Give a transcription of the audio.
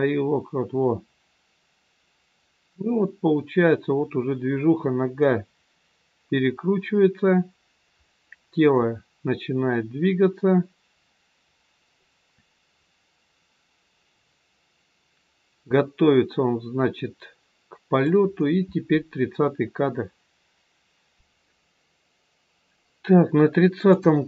его крот, во. Ну вот получается, вот уже движуха, нога перекручивается, тело начинает двигаться. Готовится он, значит, к полету. И теперь 30-й кадр. Так, на 30-м